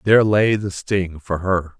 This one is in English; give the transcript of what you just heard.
There lay the sting for her.